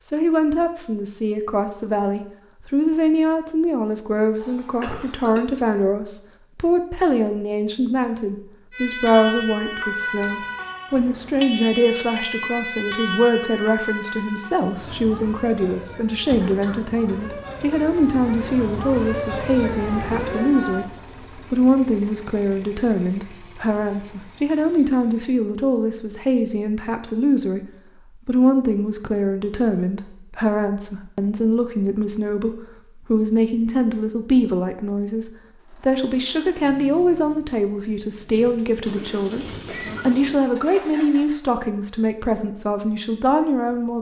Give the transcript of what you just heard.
So he went up from the sea across the valley, through the vineyards and the olive groves, and across the torrent of Anauros, toward Pelion the ancient mountain, whose brows are white with snow. When the strange idea flashed across her that his words had reference to himself, she was incredulous, and ashamed of entertaining it. He had only time to feel that all this was hazy and perhaps illusory, but one thing was clear and determined: her answer. She had only time to feel that all this was hazy and perhaps illusory, but one thing was clear and determined: her answer. And looking at Miss Noble, who was making tender little beaver like noises, "There shall be sugar candy always on the table for you to steal and give to the children, and you shall have a great many new stockings to make presents of, and you shall darn your own more